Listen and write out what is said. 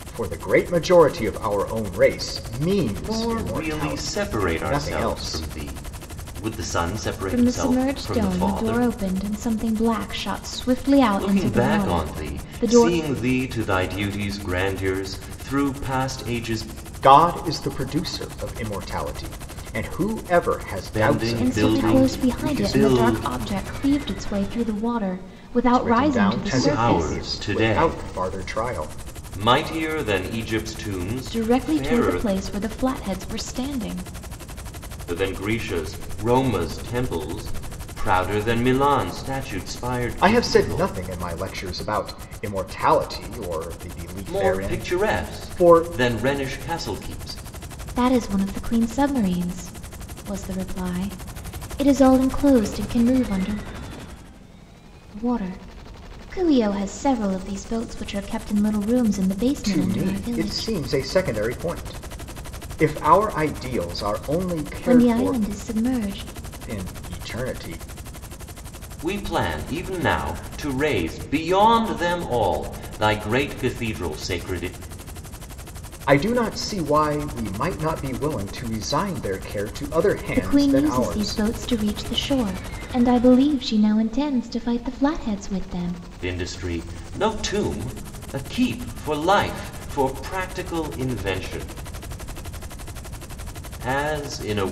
for the great majority of our own race, means immortality. Or really separate ourselves from thee. Would the sun separate himself from the Father? From the submerged dome, the door opened and something black shot swiftly out into the water. Looking back on thee, seeing thee to thy duties, grandeurs, through past ages. God is the producer of immortality, and whoever has doubts and something close behind it, and the dark object cleaved its way through the water without rising to the surface. Without farther trial. Mightier than Egypt's tombs, directly toward the place where the Flatheads were standing. Than Grecia's, Roma's temples, prouder than Milan's statue-spired. I have said nothing in my lectures about immortality or the belief therein. More picturesque than Rhenish castle keeps. That is one of the Queen's submarines, was the reply. It is all enclosed and can move under water. Coo ee oh has several of these boats which are kept in little rooms in the basement under our village. It seems a secondary point. If our ideals are only cared for when the island is submerged in eternity, we plan, even now, to raise, beyond them all, thy great cathedral sacred. I do not see why we might not be willing to resign their care to other hands than ours. The Queen uses these boats to reach the shore, and I believe she now intends to fight the Flatheads with them. Industry, no tomb, a keep for life, for practical invention. As in a